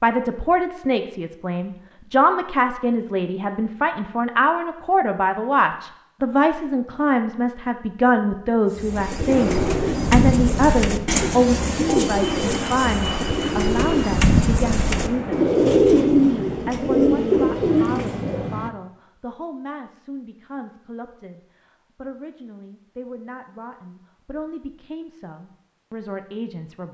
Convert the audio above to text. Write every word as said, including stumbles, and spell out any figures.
"By the deported snakes!" he exclaimed, "John McCaskey and his lady have been frightened for an hour and a quarter by the watch. The vices and crimes must have begun with those who lack faith, and then the others oversee vices and crimes, allowing them to begin to do them. Indeed, as when one drops olives in a bottle, the whole mass soon becomes corrupted. But originally they were not rotten, but only became so." Resort agents were